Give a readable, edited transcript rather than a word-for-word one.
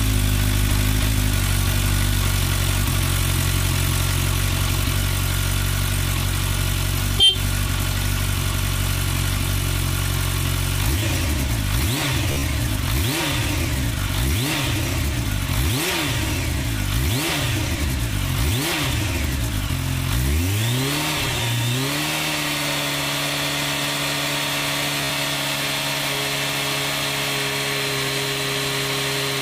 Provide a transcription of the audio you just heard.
(no speech)